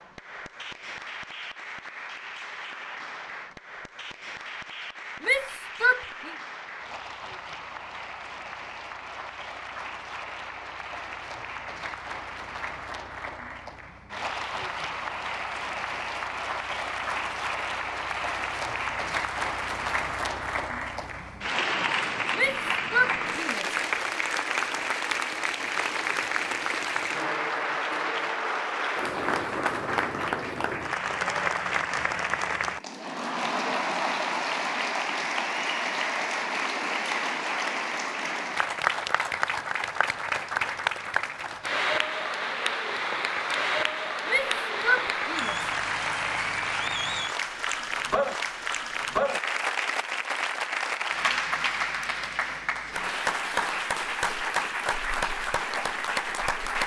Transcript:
Mr. P.